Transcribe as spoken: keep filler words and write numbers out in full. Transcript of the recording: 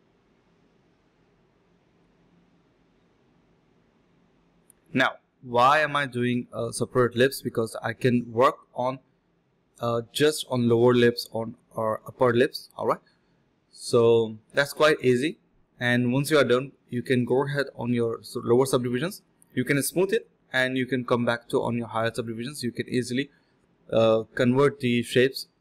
Now, why am I doing uh, separate lips? Because I can work on uh, just on lower lips on or upper lips. Alright, so that's quite easy. And once you are done, you can go ahead on your lower subdivisions. You can smooth it and you can come back to on your higher subdivisions. You can easily uh, convert the shapes